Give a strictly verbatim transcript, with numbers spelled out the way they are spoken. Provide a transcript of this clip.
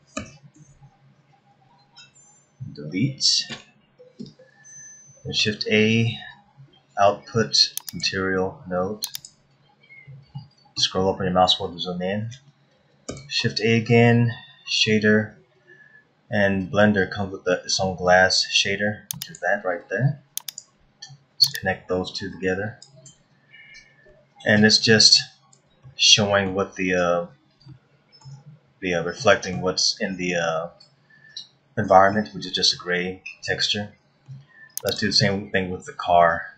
delete, and shift A, output material node. Scroll up on your mouse wheel to zoom in. Shift A again, shader, and Blender comes with the, its own glass shader, which is that right there. Let's connect those two together. And it's just showing what the uh, the uh, reflecting what's in the uh, environment, which is just a gray texture. Let's do the same thing with the car.